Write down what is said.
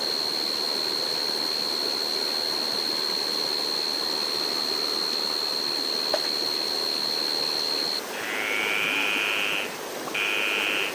(no speech)